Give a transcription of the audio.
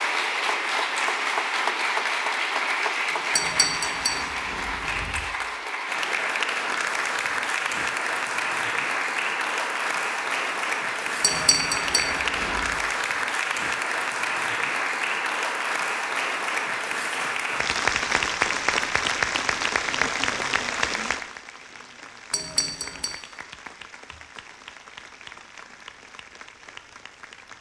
(no speech)